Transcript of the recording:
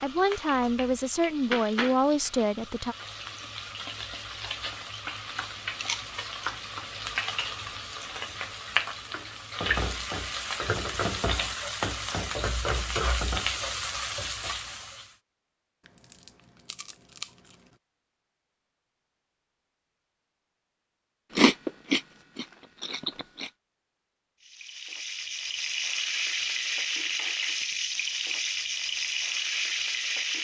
At one time there was a certain boy who always stood at the top.